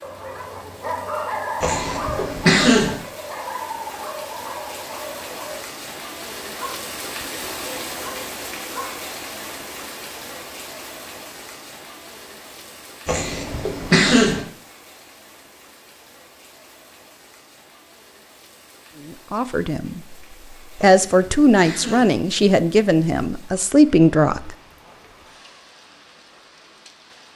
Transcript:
Offered him, as for 2 nights running she had given him a sleeping draught.